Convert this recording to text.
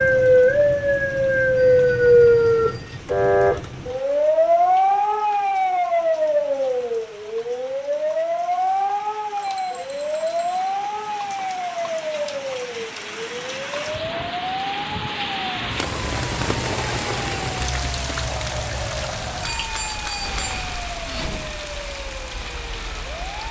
(no speech)